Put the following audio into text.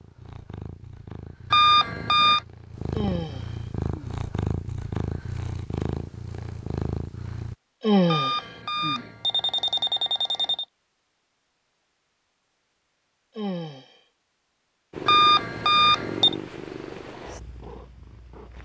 (no speech)